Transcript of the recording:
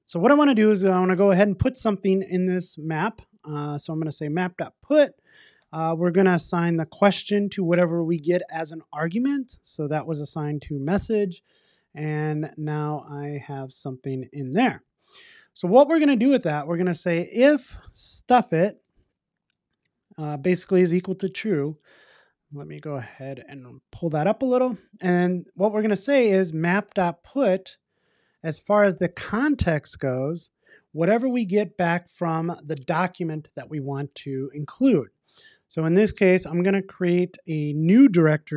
So what I want to do is I want to go ahead and put something in this map. So I'm going to say map.put. We're going to assign the question to whatever we get as an argument. So that was assigned to message. And now I have something in there. So what we're going to do with that, we're going to say if stuffit basically is equal to true. Let me go ahead and pull that up a little. And what we're going to say is map.put, as far as the context goes, whatever we get back from the document that we want to include. So in this case, I'm going to create a new directory